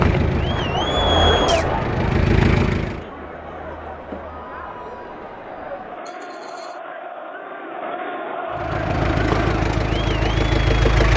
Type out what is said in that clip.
(no speech)